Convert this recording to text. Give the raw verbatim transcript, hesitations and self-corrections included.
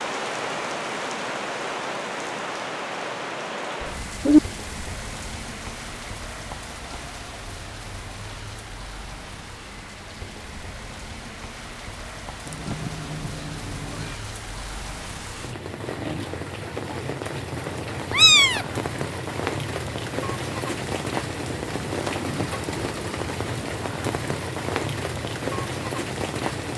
(no speech)